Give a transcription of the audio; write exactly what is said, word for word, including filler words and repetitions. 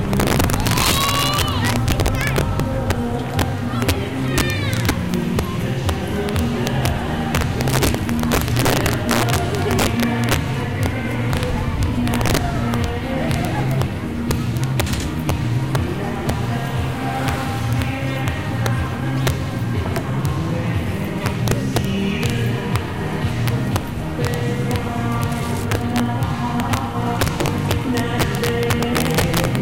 (no speech)